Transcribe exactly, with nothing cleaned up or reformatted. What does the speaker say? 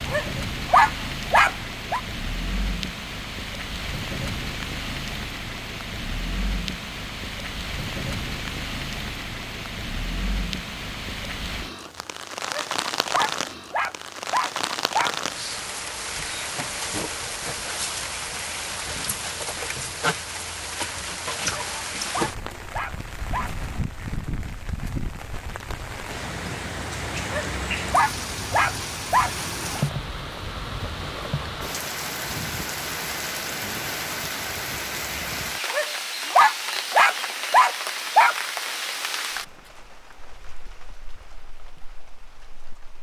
(no speech)